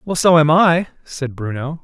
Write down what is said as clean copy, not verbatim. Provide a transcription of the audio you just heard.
"Well, so am I," said Bruno.